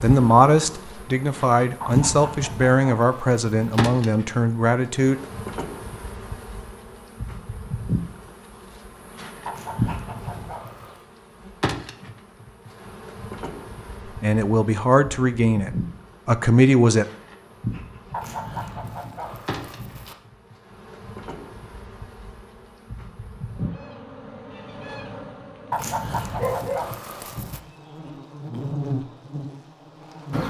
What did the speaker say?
Then the modest, dignified, unselfish bearing of our president among them turned gratitude and it will be hard to regain it. A committee was at